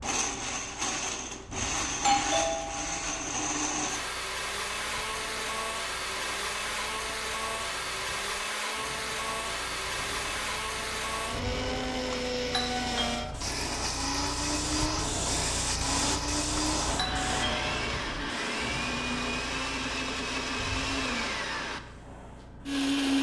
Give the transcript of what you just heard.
(no speech)